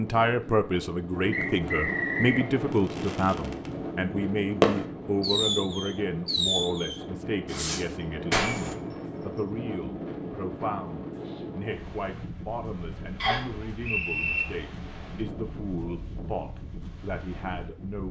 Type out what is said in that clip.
The entire purpose of a great thinker may be difficult to fathom, and we may be over and over again more or less mistaken in guessing at his meaning. But the real, profound, nay, quite bottomless and unredeemable mistake is the fool thought that he had no